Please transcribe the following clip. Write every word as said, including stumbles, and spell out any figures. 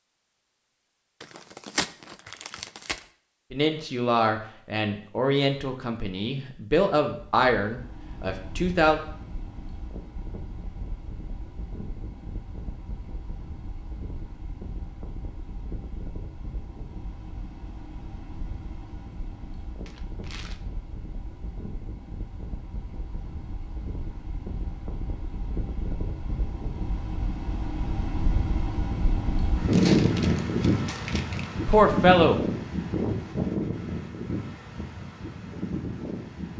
Peninsular and Oriental Company, built of iron, of two thousand. Poor fellow!